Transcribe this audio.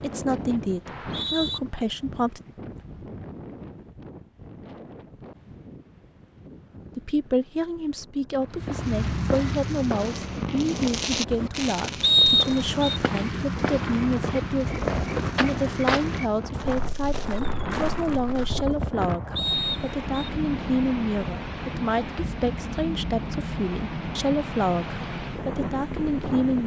"It's not, indeed." Real compassion prompted the people, hearing him speak out of his neck, for he had no mouth, immediately began to laugh, and in a short time Clotilde being as happy as ever. Under the flying clouds of her excitement she was no longer a shallow flower cup, but a darkening gleam and mirror that might give back strange depths of feeling. Shallow flower cup, but a darkening gleam and